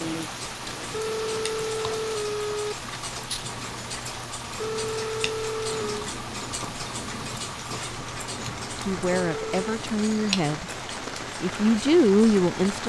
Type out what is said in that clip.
Beware of ever turning your head. If you do, you will instantly